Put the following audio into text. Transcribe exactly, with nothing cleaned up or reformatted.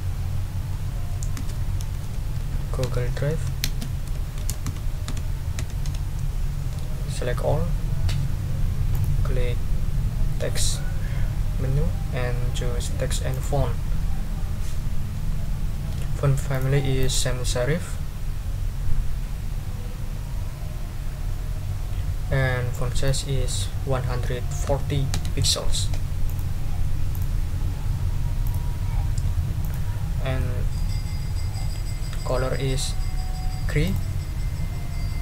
Google Drive, select all, click text menu and choose text and font. Font family is sans serif and font size is one hundred forty pixels. And color is gray